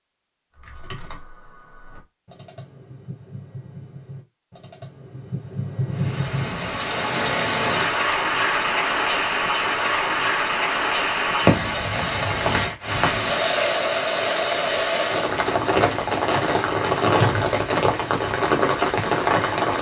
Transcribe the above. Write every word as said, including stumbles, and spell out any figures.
(no speech)